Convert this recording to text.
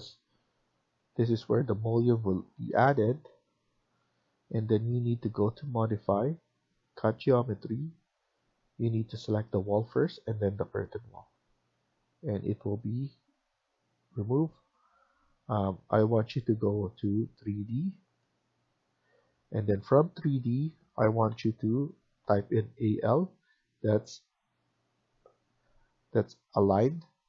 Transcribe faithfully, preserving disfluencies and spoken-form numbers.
This is where the volume will be added, and then you need to go to modify, cut geometry. You need to select the wall first and then the curtain wall, and it will be removed. um, I want you to go to three D, and then from three D I want you to type in A L. That's that's aligned